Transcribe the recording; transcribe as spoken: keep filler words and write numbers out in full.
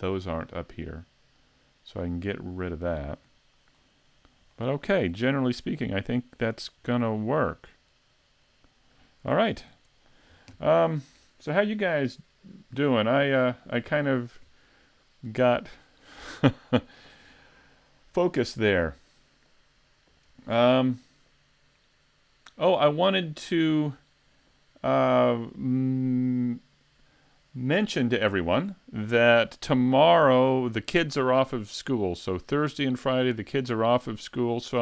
those aren't up here. So I can get rid of that. But okay, generally speaking, I think that's gonna work. All right. Um, so how you guys doing? I uh, I kind of got focused there. Um, oh, I wanted to uh, mm, mention to everyone that tomorrow the kids are off of school. So Thursday and Friday the kids are off of school. So